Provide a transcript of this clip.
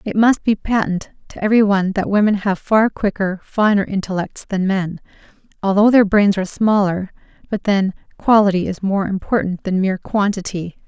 It must be patent to everyone that women have far quicker, finer intellects than men, although their brains are smaller, but then quality is more important than mere quantity.